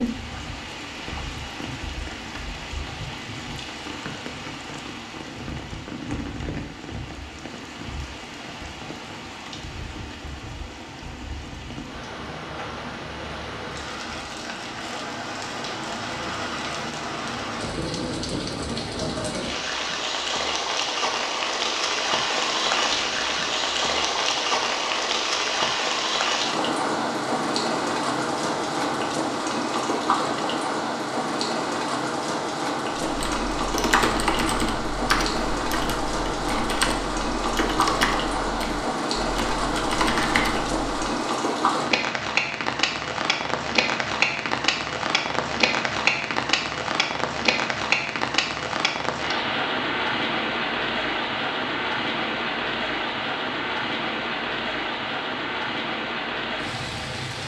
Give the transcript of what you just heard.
(no speech)